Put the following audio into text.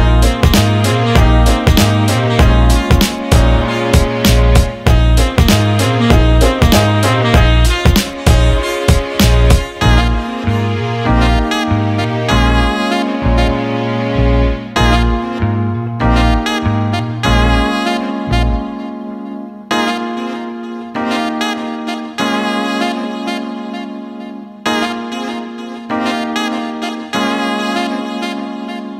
(no speech)